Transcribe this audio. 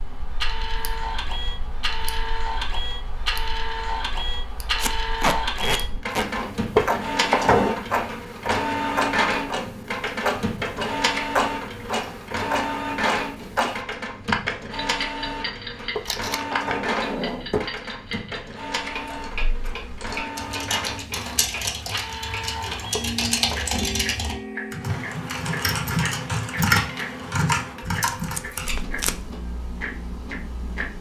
(no speech)